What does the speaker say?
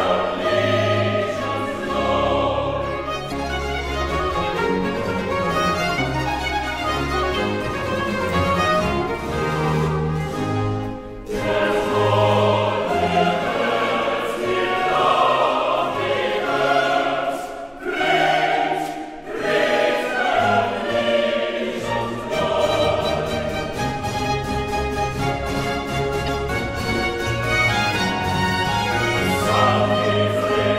(no speech)